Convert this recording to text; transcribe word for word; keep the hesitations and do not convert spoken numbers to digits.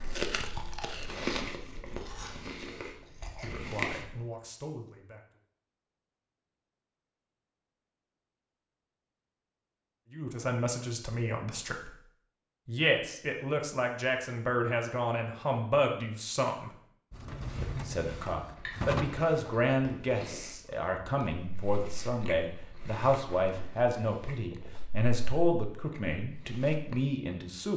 She replied, and walked stolidly back to you to send messages to me on this trip. Yes, it looks like Jackson Bird has gone and humbugged you some, said the cock. But because grand guests are coming for the Sunday, the housewife has no pity, and has told the cookmaid to make me into soup.